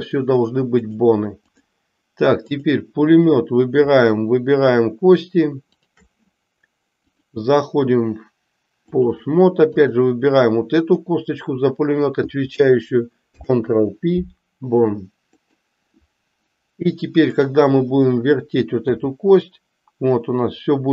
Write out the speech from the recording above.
все должны быть боны. Так, теперь пулемет выбираем кости. Заходим по СМОТ, опять же выбираем вот эту косточку за пулемет, отвечающую. Ctrl-P, бон. И теперь, когда мы будем вертеть вот эту кость, вот у нас все будет